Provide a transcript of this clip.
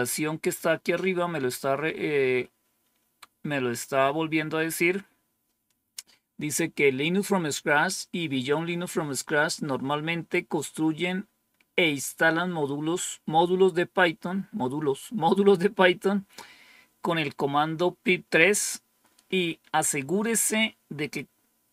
que está aquí arriba me lo está volviendo a decir. Dice que Linux from Scratch y Beyond Linux from Scratch normalmente construyen e instalan módulos de Python con el comando pip3, y asegúrese de que